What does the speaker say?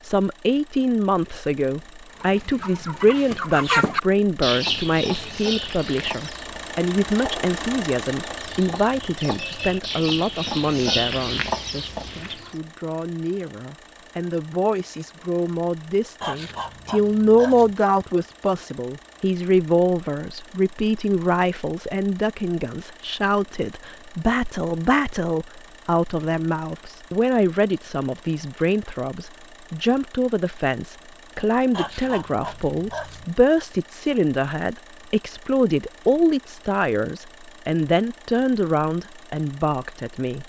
Some 18 months ago, I took this brilliant bunch of brain burrs to my esteemed publisher, and with much enthusiasm invited him to spend a lot of money thereon. The steps would draw nearer, and the voices grow more distant, till no more doubt was possible. His revolvers, repeating rifles, and ducking guns shouted, "Battle! Battle!" out of their mouths. When I readied some of these brain throbs, jumped over the fence, climbed the telegraph pole, burst its cylinder head, exploded all its tires, and then turned around and barked at me.